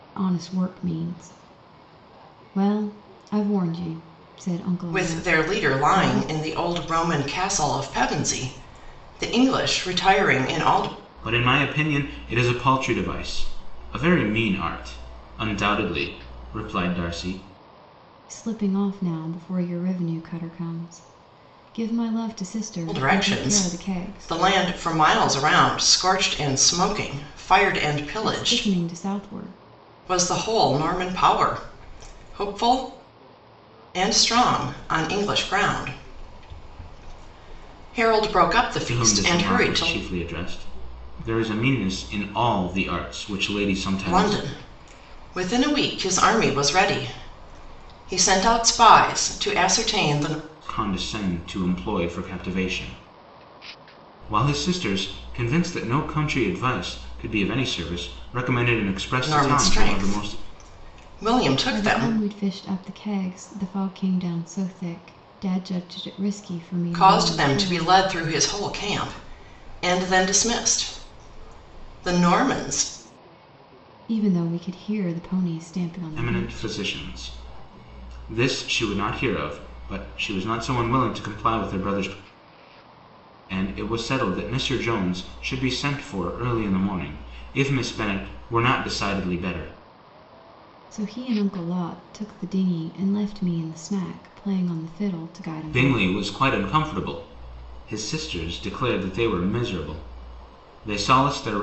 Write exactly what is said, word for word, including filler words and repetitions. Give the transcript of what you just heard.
honest work means. Well, I've warned you, said Uncle With Elias. Their leader lying in the old Roman castle of Pevensey, the English retiring in Alderney. But in my opinion, it is a paltry device, a very mean art, undoubtedly, replied Darcy. Slipping off now before your revenue cutter comes. Give my love to sister. Directions. The, kegs. The land for miles around, scorched and smoking, fired and pillaged, thickening to southward, was the whole Norman power, hopeful and strong on English ground. Harold broke up the feast and hurried to chiefly addressed. There is a meanness in all the arts which ladies sometimes. London. Within a week his army was ready. He sent out spies to ascertain the condescend to employ for captivation, while his sisters, convinced that no country advice could be of any service, recommended an express Norman strength. To one of the most. William took By the them. Time we'd fished up the kegs, the fog came down so thick, Dad judged it risky for me. Caused them to be led through his whole camp, and then dismissed. The Normans, even though we could hear the ponies stamping on the eminent beach. Physicians. This she would not hear of, but she was not so unwilling to comply with her brother's, and it was settled that Mister Jones should be sent for early in the morning, if Miss Bennet were not decidedly better. So he and Uncle Lot took the dinghy and left me in the snack, playing on the fiddle to guide him. Bingley was quite uncomfortable. His sisters declared that they were miserable. They solaced their